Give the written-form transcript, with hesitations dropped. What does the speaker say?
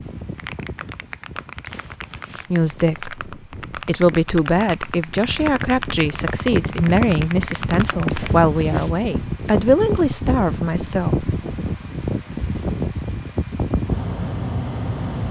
newsdeck: it will be too bad if josiah crabtree succeeds in marrying mrs stanhope while we are away. I'd willingly starve myself.